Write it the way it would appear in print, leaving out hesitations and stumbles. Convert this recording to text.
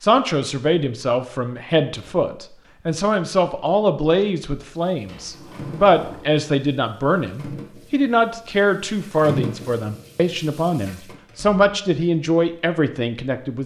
Sancho surveyed himself from head to foot, and saw himself all ablaze with flames. But, as they did not burn him, he did not care 2 farthings for them, upon him. So much did he enjoy everything connected with